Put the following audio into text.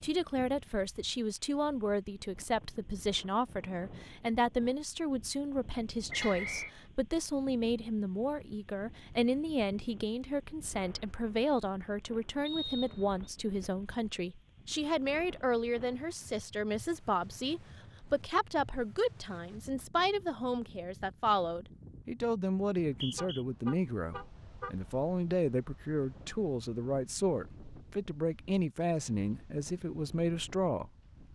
She declared at first that she was too unworthy to accept the position offered her, and that the minister would soon repent his choice, but this only made him the more eager, and in the end he gained her consent and prevailed on her to return with him at once to his own country. She had married earlier than her sister, Mrs. Bobbsey, but kept up her good times in spite of the home cares that followed. He told them what he had concerted with the Negro, and the following day they procured tools of the right sort, fit to break any fastening as if it was made of straw.